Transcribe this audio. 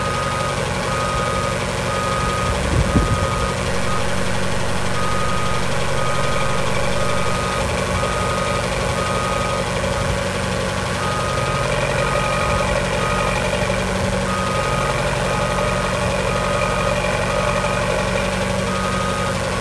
(no speech)